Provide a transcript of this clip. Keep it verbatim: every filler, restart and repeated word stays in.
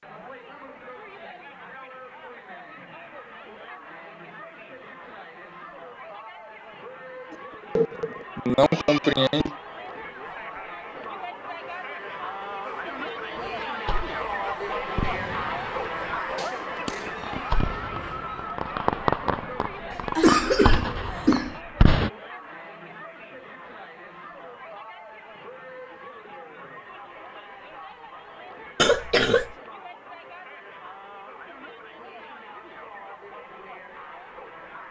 Wait, number thirteen, Keller Freeman. Não compreende.